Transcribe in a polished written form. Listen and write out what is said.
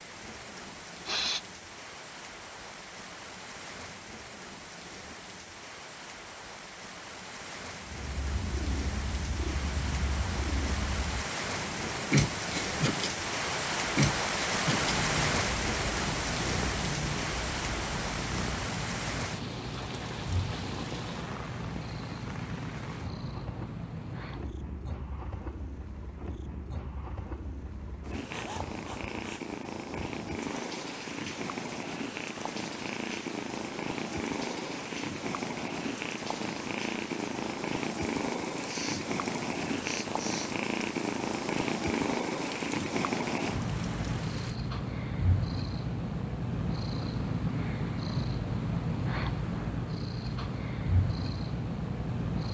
(no speech)